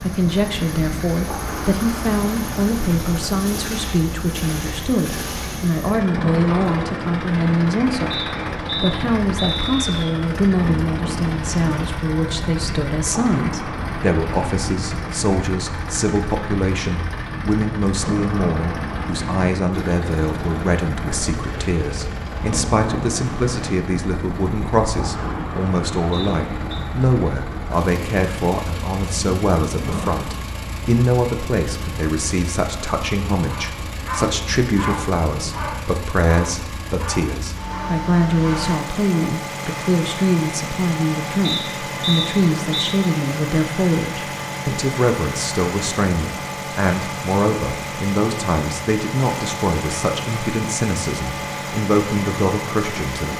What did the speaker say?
I conjectured, therefore, that he found on the paper signs for speech which he understood, and I ardently longed to comprehend these also. But how was that possible when I did not even understand the sounds for which they stood as signs? There were officers, soldiers, civil population, women mostly in mourning, whose eyes under their veil were reddened with secret tears. In spite of the simplicity of these little wooden crosses, almost all alike, nowhere are they cared for and honoured so well as at the front. In no other place could they receive such touching homage, such tribute of flowers, of prayers, of tears. I gradually saw plainly the clear stream that supplied me with drink, and the trees that shaded me with their foliage. Native reverence still restrained me, and, moreover, in those times they did not destroy with such impudent cynicism, invoking the God of Christians in a